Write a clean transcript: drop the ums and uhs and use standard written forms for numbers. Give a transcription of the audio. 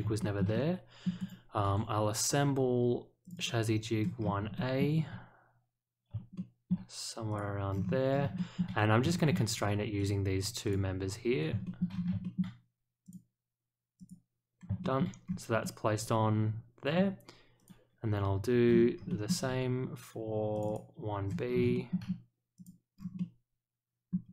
was never there. I'll assemble chassis jig 1A somewhere around there, and I'm just going to constrain it using these two members here. Done. So that's placed on there, and then I'll do the same for 1B.